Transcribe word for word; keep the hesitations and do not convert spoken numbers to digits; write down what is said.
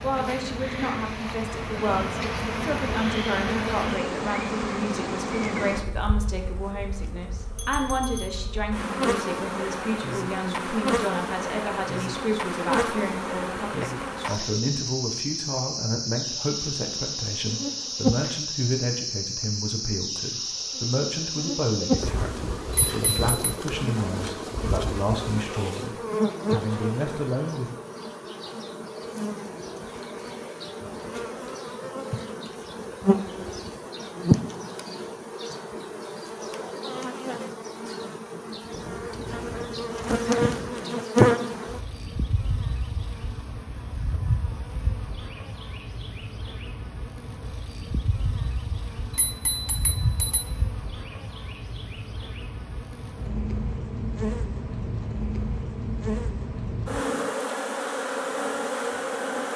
While Rachel would not have confessed it for worlds, it was something underground in her heartbeat that Ramsey's music was full of grace with unmistakable homesickness. Anne wondered as she drank of the music whether this beautiful young Queen Donna had ever had any scruples about appearing before the public. After an interval of futile and at length hopeless expectation, the merchant who had educated him was appealed to. The merchant was a bow-legged character, with a flat and cushioning nose, like the last new strawberry. Having been left alone with